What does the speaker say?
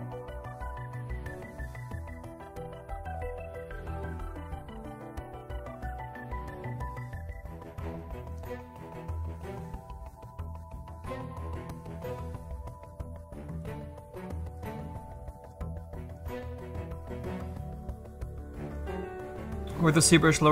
With the ZBrush lower